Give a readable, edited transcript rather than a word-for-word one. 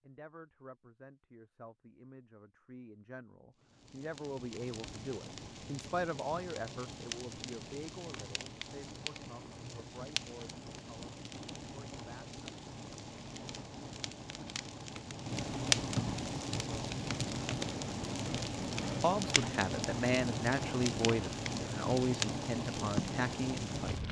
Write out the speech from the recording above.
endeavor to represent to yourself the image of a tree in general, you never will be able to do it. In spite of all your efforts, it will appear big or little, big or small, or bright or color, or in vast. Hobbes would have it that man is naturally void of fear and always intent upon attacking and fighting.